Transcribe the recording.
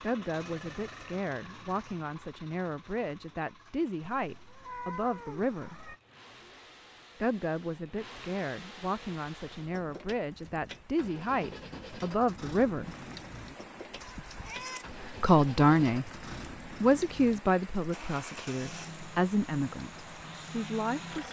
Gub-Gub was a bit scared, walking on such a narrow bridge at that dizzy height above the river. Gub-Gub was a bit scared, walking on such a narrow bridge at that dizzy height above the river. Called Darnay, was accused by the public prosecutor as an emigrant whose life was